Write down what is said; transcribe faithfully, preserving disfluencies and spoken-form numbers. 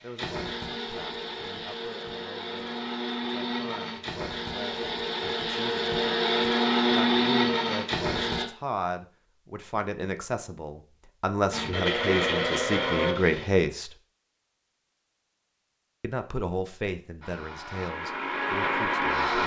There was a second track in the upper and the lower right, which I climbed, but and I knew that Missus Todd would find it inaccessible, unless she had occasion to seek me in great haste. I did not put a whole faith in veterans' tales, for recruits were